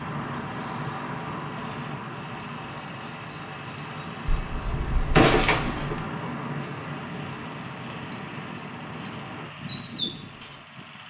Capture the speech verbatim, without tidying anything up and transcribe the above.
(no speech)